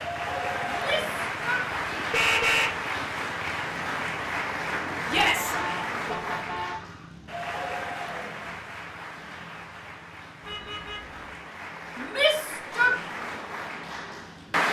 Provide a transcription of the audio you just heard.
(no speech)